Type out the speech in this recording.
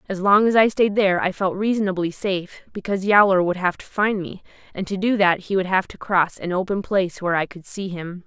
As long as I stayed there, I felt reasonably safe, because Yowler would have to find me, and to do that he would have to cross an open place where I could see him.